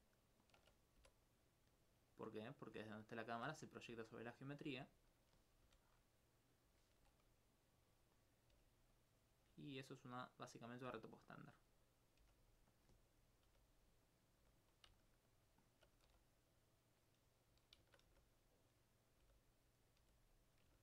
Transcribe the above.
¿Por qué? Porque desde donde está la cámara se proyecta sobre la geometría. Y eso es básicamente una retopo estándar.